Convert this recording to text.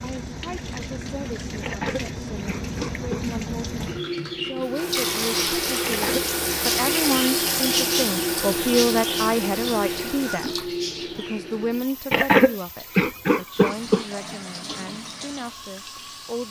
But everyone seemed to think or feel that I had a right to be there, because the women took their view of it. They joined the regiment, and soon after, all